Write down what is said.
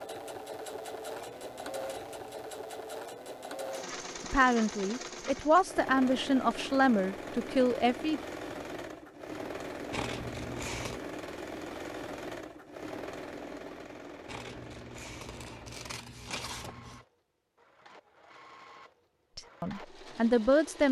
Apparently, it was the ambition of Schlemmer to kill every and the birds themselves